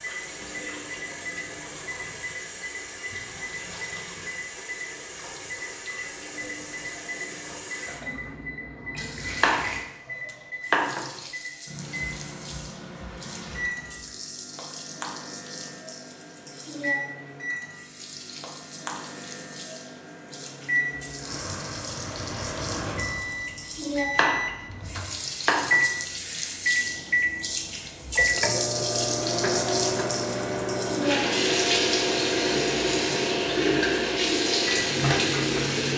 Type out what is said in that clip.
Iya. Iya. Iya.